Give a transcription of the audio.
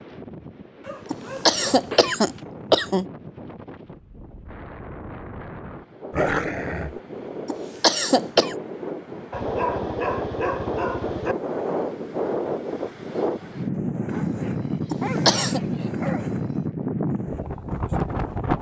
(no speech)